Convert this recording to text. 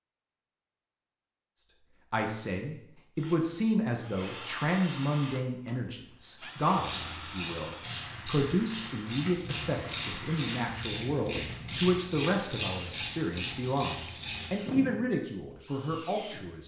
I say, it would seem as though transmundane energies, God, if you will, produce immediate effects within the natural world to which the rest of our experience belongs, and even ridiculed for her altruism